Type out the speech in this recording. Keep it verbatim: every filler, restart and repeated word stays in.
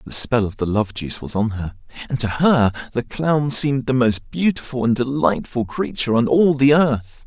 The spell of the love juice was on her, and to her the clown seemed the most beautiful and delightful creature on all the earth.